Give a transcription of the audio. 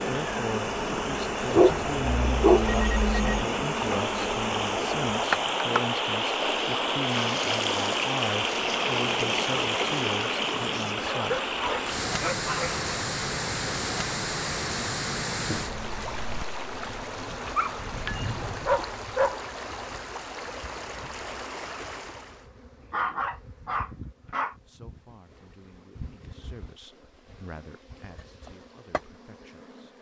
Therefore, if we suppose two non-separable intellects in one sense, for instance, if two men had one eye, there would be several fields but one sight. So far from doing you any disservice, rather adds to your other perfections.